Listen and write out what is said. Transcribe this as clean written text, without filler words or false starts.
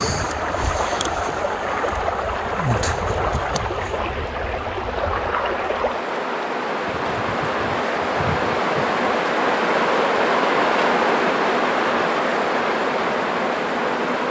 (no speech)